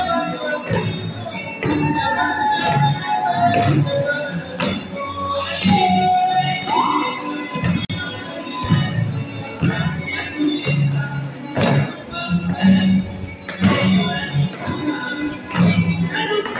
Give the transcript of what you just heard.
(no speech)